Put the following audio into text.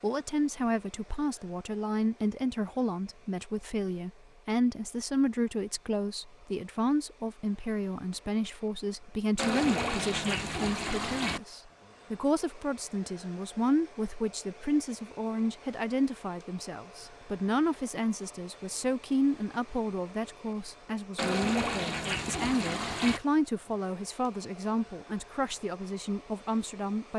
All attempts, however, to pass the waterline and enter Holland met with failure, and as the summer drew to its close, the advance of Imperial and Spanish forces began to render the position of the French precarious. The cause of Protestantism was one with which the Princes of Orange had identified themselves, but none of his ancestors was so keen an upholder of that cause as was William III. His anger inclined to follow his father's example and crush the opposition of Amsterdam by